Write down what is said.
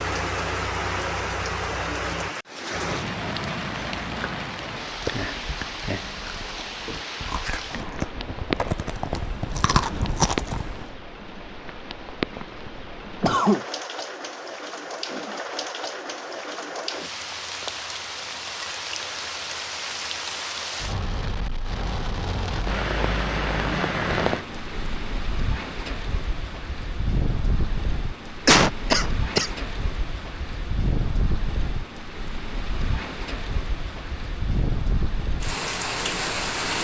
(no speech)